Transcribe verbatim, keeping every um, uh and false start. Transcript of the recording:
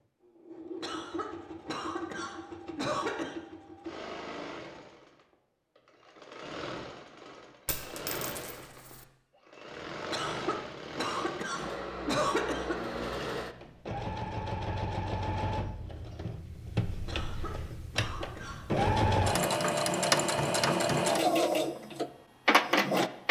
(no speech)